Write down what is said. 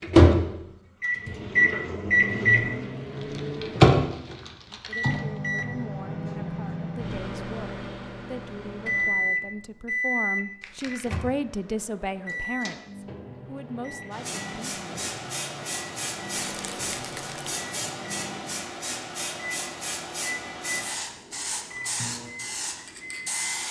To perform. She was afraid to disobey her parents, who would most likely beat her.